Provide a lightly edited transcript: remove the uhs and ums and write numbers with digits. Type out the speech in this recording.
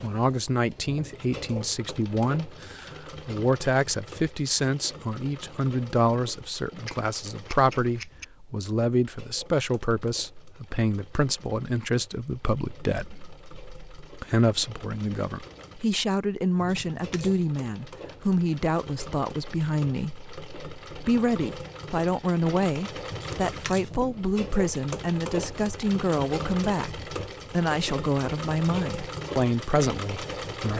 On August 19, 1861, a war tax of 50 cents on each $100 of certain classes of property was levied for the special purpose of paying the principal and interest of the public debt and of supporting the government. He shouted in Martian at the duty man, whom he doubtless thought was behind me. "Be ready. If I don't run away, that frightful blue prison and the disgusting girl will come back. Then I shall go out of my mind." Explained presently in our